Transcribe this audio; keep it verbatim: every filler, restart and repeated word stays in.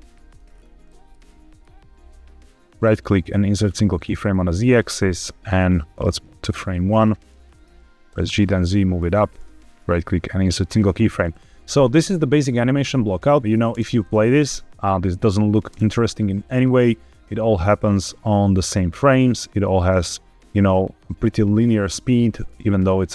Right click and insert single keyframe on the Z axis, and let's move to frame one. Press G then Z, move it up. Right click and insert single keyframe. So this is the basic animation blockout. You know, if you play this, uh, this doesn't look interesting in any way. It all happens on the same frames. It all has, you know, pretty linear speed, even though it's